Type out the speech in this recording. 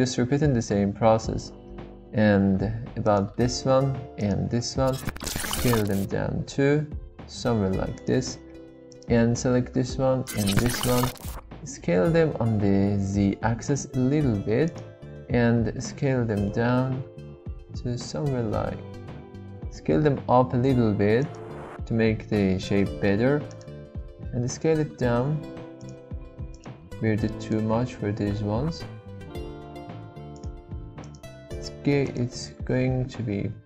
Just repeating the same process. And about this one and this one, scale them down to somewhere like this, and select this one and this one, scale them on the z-axis a little bit, and scale them down to somewhere like, scale them up a little bit to make the shape better, and scale it down where the too much for these ones. It's going to be